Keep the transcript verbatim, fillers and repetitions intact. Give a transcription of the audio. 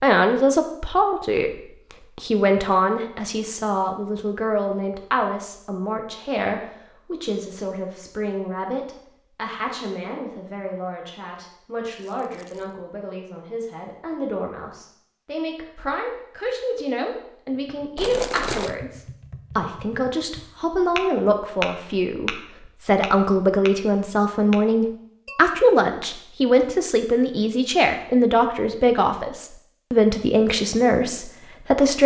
And there's a party, he went on as he saw the little girl named Alice, a March hare, which is a sort of spring rabbit, a Hatchaman with a very large hat, much larger than Uncle Wiggily's on his head, and the Dormouse. They make prime cushions, you know, and we can eat them afterwards. I think I'll just hop along and look for a few, said Uncle Wiggily to himself one morning. After lunch, he went to sleep in the easy chair in the doctor's big office. Then to the anxious nurse, that the